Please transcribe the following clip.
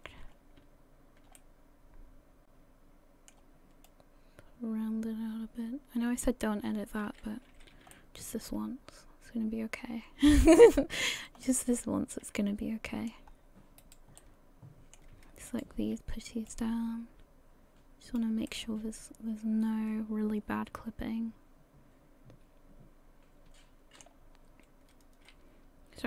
Round it out a bit. I know I said don't edit that, but just this once. It's gonna be okay. Just this once, it's gonna be okay. Just like these, push these down. Just want to make sure there's no really bad clipping.